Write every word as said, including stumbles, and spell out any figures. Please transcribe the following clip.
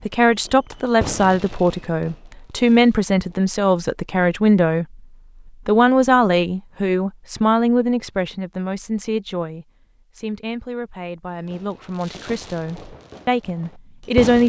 The carriage stopped at the left side of the portico. Two men presented themselves at the carriage window. The one was Ali, who, smiling with an expression of the most sincere joy, seemed amply repaid by a mere look from Monte Cristo. "Bacon, it is only